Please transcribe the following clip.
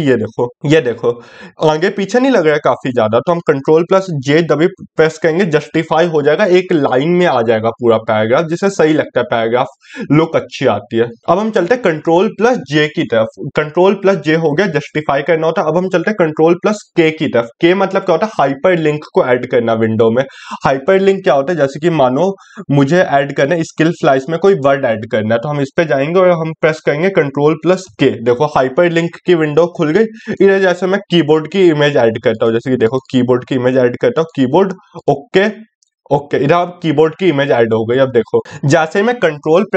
ये देखो आगे पीछे नहीं लग रहा है काफी ज्यादा, तो हम Ctrl+J दबे प्रेस करेंगे, जस्टिफाई हो जाएगा, एक लाइन में आ जाएगा पूरा पैराग्राफ, जिससे सही लगता है, पैराग्राफ लुक अच्छी आती है। अब हम चलते हैं Ctrl+J की तरफ, Ctrl+J हो गया, जस्टिफाई करना होता है। अब हम चलते हैं Ctrl+K की तरफ। K मतलब क्या होता है, हाइपर लिंक को ऐड करना विंडो में। हाइपर लिंक क्या होता है, जैसे कि मानो मुझे ऐड करना है स्किल फ्लाइस में कोई वर्ड ऐड करना है, तो हम इस पे जाएंगे और हम प्रेस करेंगे Ctrl+K, देखो हाइपर लिंक की विंडो खुल गई। इधर जैसे मैं कीबोर्ड की इमेज ऐड करता हूँ, जैसे कि देखो कीबोर्ड की इमेज ऐड करता हूँ, कीबोर्ड ओके, इधर अब कीबोर्ड की इमेज ऐड हो गई। अब देखो जैसे मैं कंट्रोल